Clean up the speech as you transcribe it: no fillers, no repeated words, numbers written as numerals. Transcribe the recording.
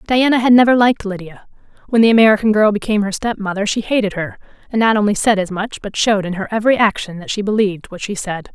Diana had never liked Lydia. When the American girl became her stepmother, she hated her, and not only said as much, but showed in her every action that she believed what she said.